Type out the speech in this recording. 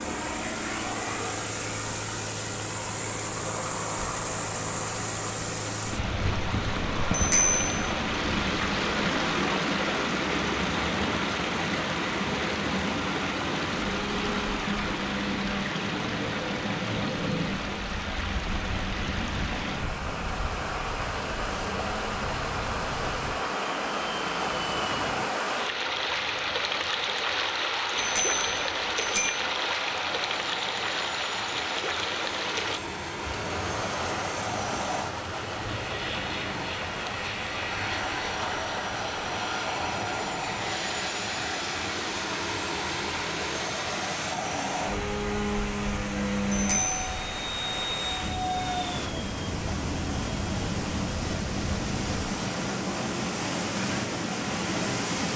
(no speech)